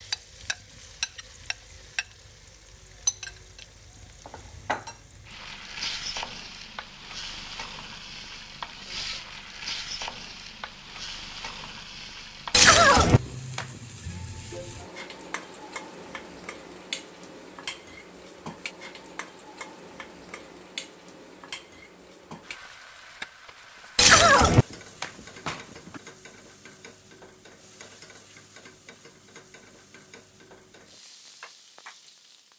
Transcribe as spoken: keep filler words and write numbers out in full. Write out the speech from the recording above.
(no speech)